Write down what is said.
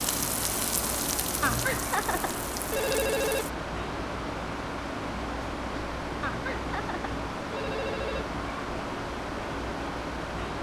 (no speech)